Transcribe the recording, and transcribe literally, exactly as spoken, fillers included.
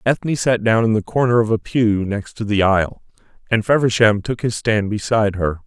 Ethne sat down in the corner of a pew next to the aisle, and Feversham took his stand beside her.